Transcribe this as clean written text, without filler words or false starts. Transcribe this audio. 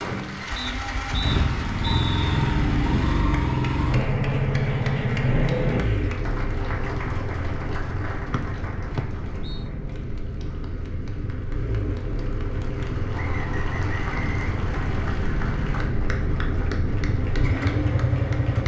(no speech)